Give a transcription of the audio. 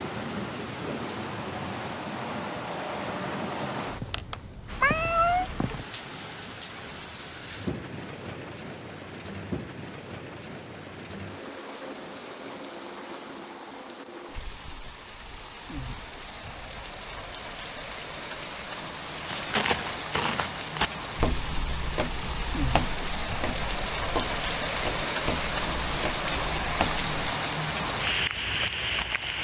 (no speech)